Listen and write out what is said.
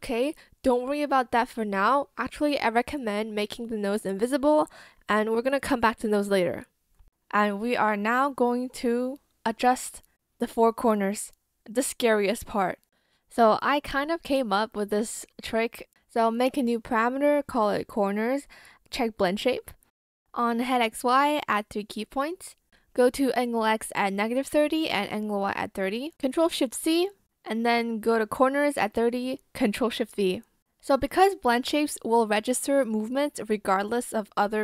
Okay, don't worry about that for now. Actually, I recommend making the nose invisible, and we're going to come back to the nose later. And we are now going to adjust the four corners, the scariest part. So I kind of came up with this trick. So I'll make a new parameter, call it corners, check blend shape. On head XY, add 3 key points. Go to angle X at -30 and angle Y at 30. Control-Shift-C, and then go to corners at 30, Control-Shift-V. So because blend shapes will register movements regardless of other